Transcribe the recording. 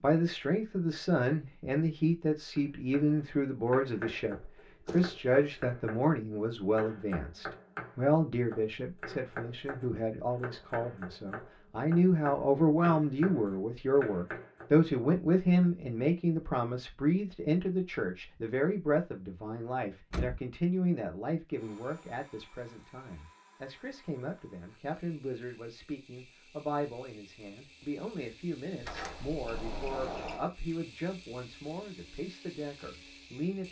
By the strength of the sun and the heat that seeped even through the boards of the ship, Chris judged that the morning was well advanced. "Well, dear Bishop," said Felicia, who had always called him so, "I knew how overwhelmed you were with your work." Those who went with him in making the promise breathed into the church the very breath of divine life and are continuing that life-giving work at this present time. As Chris came up to them, Captain Blizzard was speaking, a Bible in his hand. It would be only a few minutes more before up he would jump once more to pace the deck or lean